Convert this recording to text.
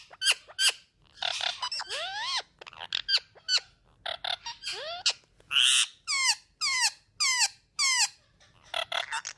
(no speech)